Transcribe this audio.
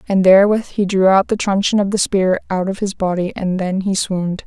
And therewith he drew out the truncheon of the spear out of his body, and then he swooned.